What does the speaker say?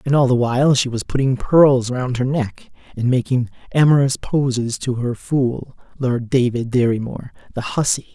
And all the while she was putting pearls round her neck and making amorous poses to her fool, Lord David Dirry-Moir, the hussy,